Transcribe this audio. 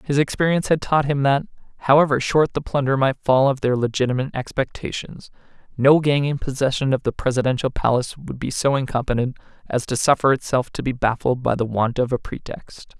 His experience had taught him that, however short the plunder might fall of their legitimate expectations, no gang in possession of the presidential palace would be so incompetent as to suffer itself to be baffled by the want of a pretext.